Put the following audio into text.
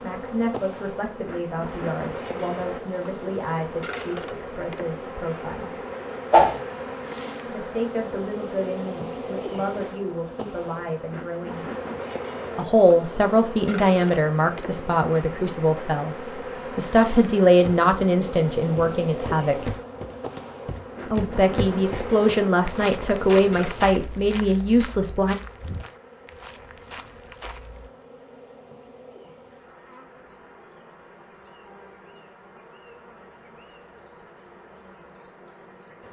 Max Network reflexively about the yard, to almost nervously add this chief's expressive profile. The sake of the little good in me, which love of you will keep alive and growing. A hole, several feet in diameter, marked the spot where the crucible fell. The stuff had delayed not an instant in working its havoc. Oh, Becky, the explosion last night took away my sight, made me a useless blind.